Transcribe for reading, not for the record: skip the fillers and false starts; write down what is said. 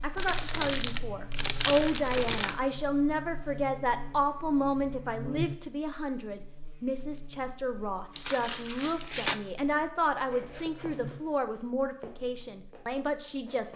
I forgot to tell you before. Oh, Diana, I shall never forget that awful moment if I live to be 100. Mrs. Chester Ross just looked at me, and I thought I would sink through the floor with mortification. But she just